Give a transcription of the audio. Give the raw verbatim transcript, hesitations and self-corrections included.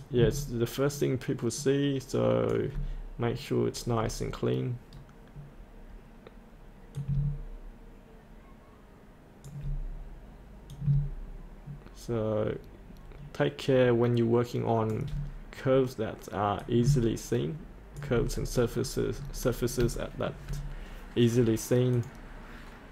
Yes, the first thing people see, so make sure it's nice and clean. So take care when you're working on curves that are easily seen, curves and surfaces surfaces that, that easily seen.